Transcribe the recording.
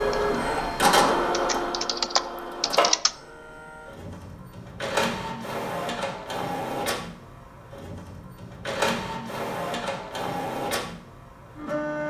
(no speech)